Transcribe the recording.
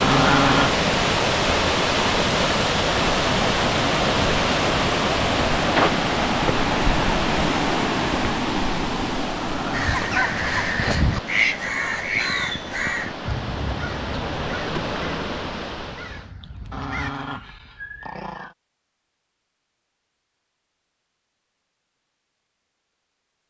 (no speech)